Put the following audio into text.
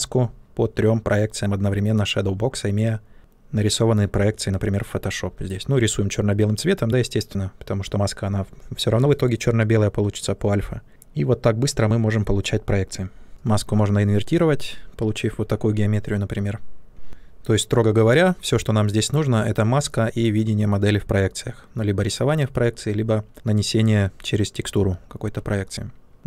по 3 проекциям одновременно Shadowbox, имея нарисованные проекции, например, в Photoshop здесь. Ну, рисуем черно-белым цветом, да, естественно, потому что маска, она все равно в итоге черно-белая получится по альфа. И вот так быстро мы можем получать проекции. Маску можно инвертировать, получив вот такую геометрию, например. То есть, строго говоря, все, что нам здесь нужно, это маска и видение модели в проекциях. Ну, либо рисование в проекции, либо нанесение через текстуру какой-то проекции.